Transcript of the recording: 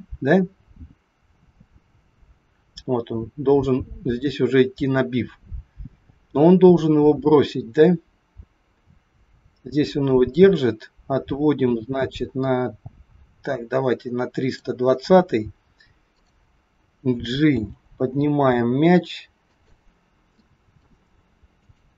Да? Вот он должен здесь уже идти набив. Но он должен его бросить, да? Здесь он его держит. Отводим, значит, на... Так, давайте на 320. G. Поднимаем мяч.